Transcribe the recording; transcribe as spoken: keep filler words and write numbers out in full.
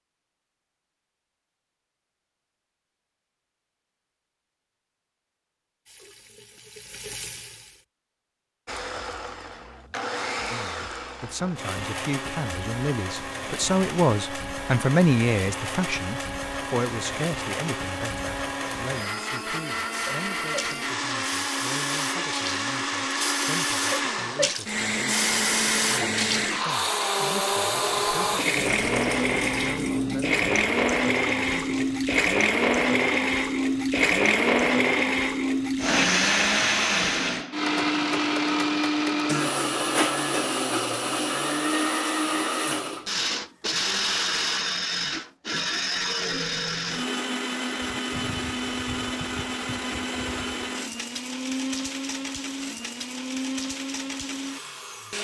With sometimes a few cows and lilies, but so it was, and for many years the fashion, for it was scarcely anything better, reigned supreme. Many great country houses were only inhabited in winter, then perhaps they reached us in